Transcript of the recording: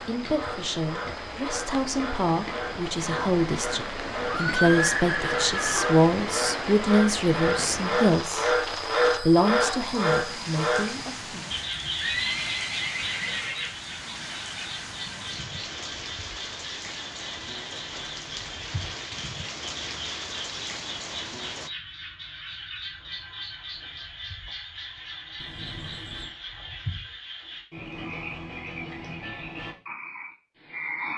In Bedfordshire, Westhausen Park, which is a whole district, enclosed by ditches, walls, woodlands, rivers and hills, belongs to Henrik, Martin of Hesse.